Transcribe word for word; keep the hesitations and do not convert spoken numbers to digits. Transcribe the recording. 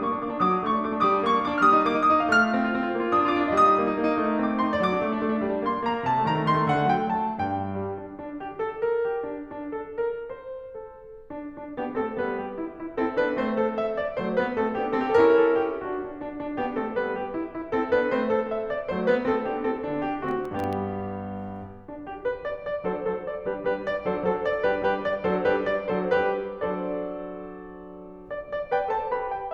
(no speech)